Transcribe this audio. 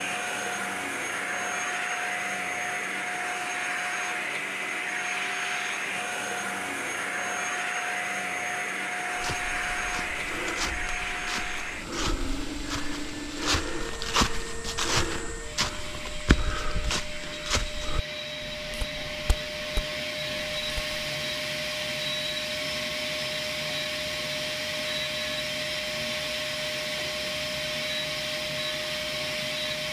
(no speech)